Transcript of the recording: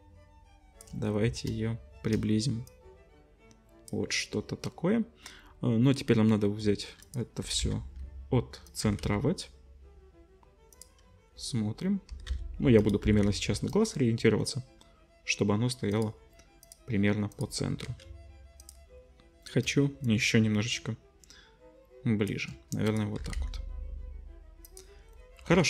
Давайте ее приблизим. Вот что-то такое. Но теперь нам надо взять это все, отцентровать. Смотрим. Ну, я буду примерно сейчас на глаз ориентироваться, чтобы оно стояло примерно по центру. Хочу еще немножечко ближе. Наверное, вот так вот. Хорошо.